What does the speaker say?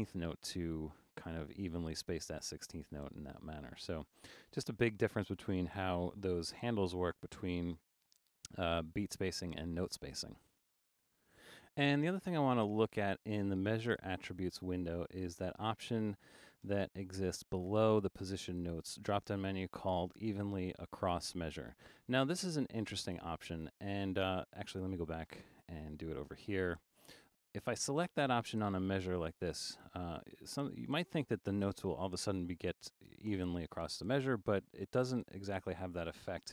note to kind of evenly space that 16th note in that manner. So just a big difference between how those handles work between beat spacing and note spacing. And the other thing I want to look at in the measure attributes window is that option that exists below the position notes drop-down menu called evenly across measure. Now this is an interesting option, and actually let me go back and do it over here. If I select that option on a measure like this, you might think that the notes will all of a sudden get evenly across the measure, but it doesn't exactly have that effect